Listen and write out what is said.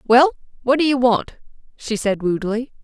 "Well, what do you want?" she said rudely.